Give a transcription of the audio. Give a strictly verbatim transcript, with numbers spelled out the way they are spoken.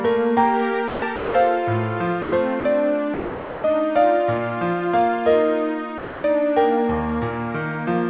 (no speech)